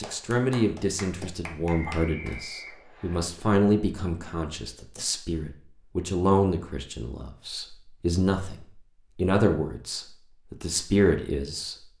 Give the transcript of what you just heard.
extremity of disinterested warm-heartedness, we must finally become conscious that the Spirit, which alone the Christian loves, is nothing. In other words, that the Spirit is